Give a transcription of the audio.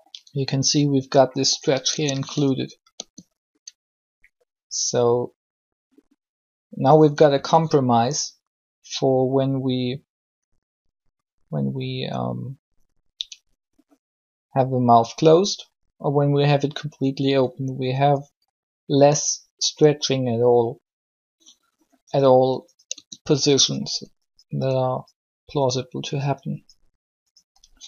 you can see we've got this stretch here included. So now we've got a compromise for when we have the mouth closed, or when we have it completely open. We have less stretching at all positions that are plausible to happen.